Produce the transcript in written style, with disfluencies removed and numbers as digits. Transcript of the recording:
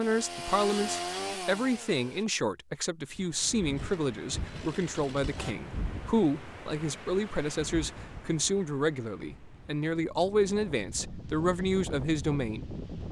governors, the parliaments, everything, in short, except a few seeming privileges, were controlled by the king, who, like his early predecessors, consumed regularly, and nearly always in advance, the revenues of his domain.